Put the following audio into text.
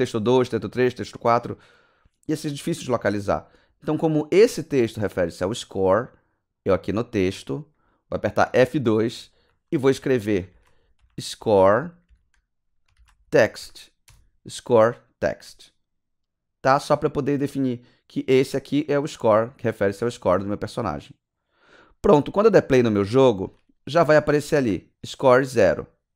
texto 2, texto 3, texto 4, ia ser difícil de localizar. Então, como esse texto refere-se ao score, eu aqui no texto vou apertar F2 e vou escrever score text. Score text. Tá? Só para poder definir que esse aqui é o score, que refere-se ao score do meu personagem. Pronto, quando eu der play no meu jogo, já vai aparecer ali, score 0.